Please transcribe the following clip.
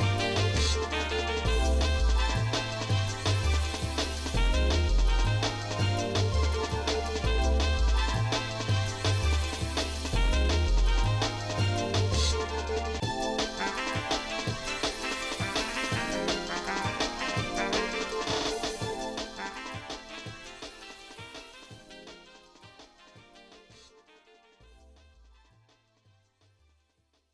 (no speech)